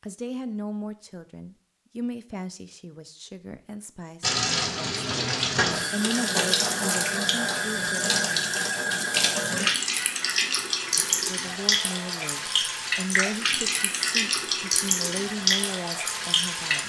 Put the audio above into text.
As they had no more children, you may fancy she was sugar and spice, and in a word, where the Lord Mayor lived, and there he took his seat between the Lady Mayoress and her daughter.